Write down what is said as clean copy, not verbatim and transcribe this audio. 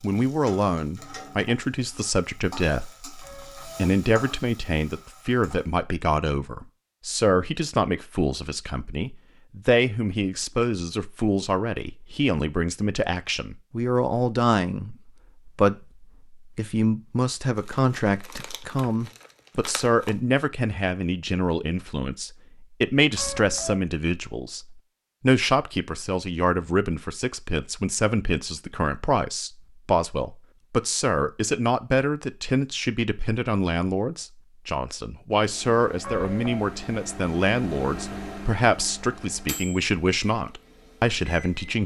When we were alone, I introduced the subject of death, and endeavored to maintain that the fear of it might be got over. Sir, he does not make fools of his company. They whom he exposes are fools already. He only brings them into action. We are all dying, but if you must have a contract to come... But sir, it never can have any general influence. It may distress some individuals. No shopkeeper sells a yard of ribbon for 6p when 7p is the current price. Boswell. But sir, is it not better that tenants should be dependent on landlords? Johnson. Why, sir, as there are many more tenants than landlords, perhaps, strictly speaking, we should wish not. I should have in teaching